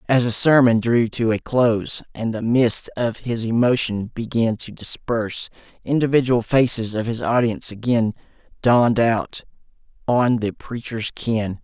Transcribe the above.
As the sermon drew to a close and the mist of his emotion began to disperse, individual faces of his audience again dawned out on the preacher's ken.